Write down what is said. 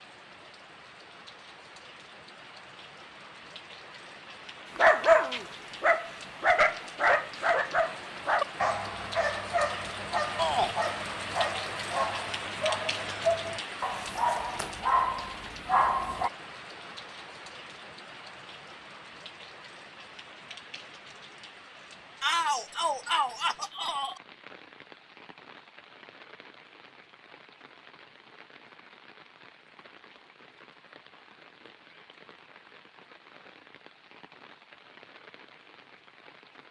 (no speech)